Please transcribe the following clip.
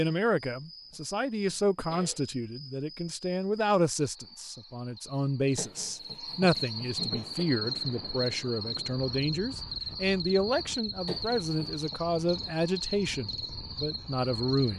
In America, society is so constituted that it can stand without assistance upon its own basis. Nothing is to be feared from the pressure of external dangers, and the election of the president is a cause of agitation, but not of ruin.